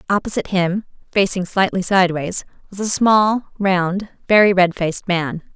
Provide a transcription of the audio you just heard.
Opposite him, facing slightly sideways, was a small, round, very red-faced man.